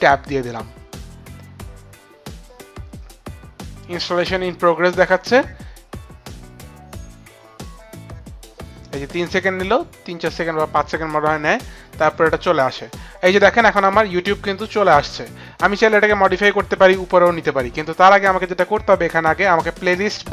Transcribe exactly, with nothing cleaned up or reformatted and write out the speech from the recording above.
Tap দিয়ে দিলাম। Installation in progress দেখাচ্ছে। এই যে তিন সেকেন্ড নিল, তিন চার সেকেন্ড বা পাঁচ সেকেন্ড মনে হয় নেয়, তারপর এটা চলে আসে। এই যে দেখেন এখন আমার ইউটিউব কিন্তু চলে আসছে। আমি চাইলে এটাকে মডিফাই করতে পারি, উপরেও নিতে পারি, কিন্তু তার আগে আমাকে যেটা করতে হবে, এখানে আগে আমাকে প্লেলিস্ট